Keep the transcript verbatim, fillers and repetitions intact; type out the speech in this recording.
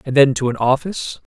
and then to an office,